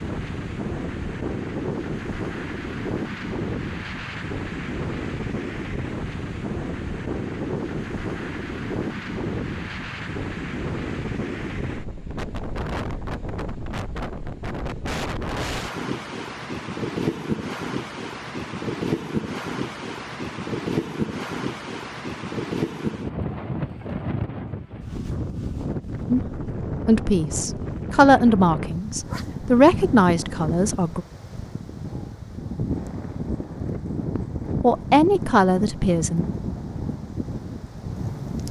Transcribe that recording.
And piece. Colour and markings. The recognised colours are or any colour that appears in them.